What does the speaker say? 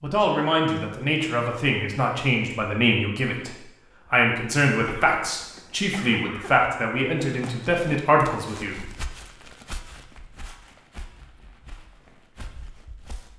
But I'll remind you that the nature of a thing is not changed by the name you give it. I am concerned with facts, chiefly with the fact that we entered into definite articles with you.